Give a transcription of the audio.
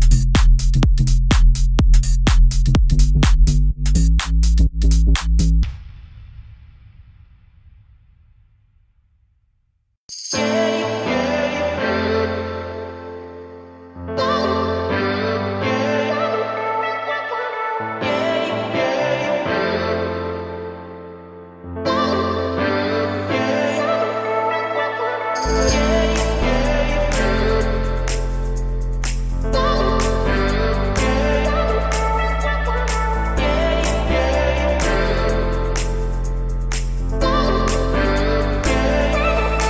(no speech)